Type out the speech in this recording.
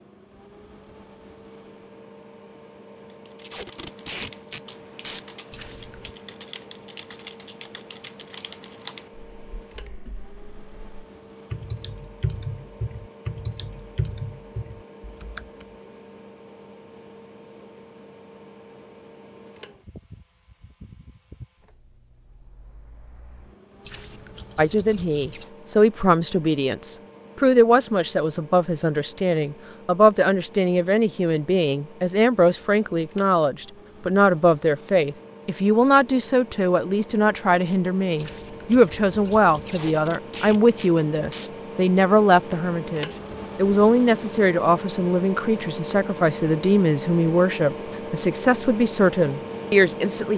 Wiser than he, so he promised obedience. Prue, there was much that was above his understanding, above the understanding of any human being, as Ambrose frankly acknowledged, but not above their faith. "If you will not do so too, at least do not try to hinder me." "You have chosen well," said the other. "I am with you in this." They never left the hermitage. It was only necessary to offer some living creatures in sacrifice to the demons whom he worshipped, and success would be certain. Tears instantly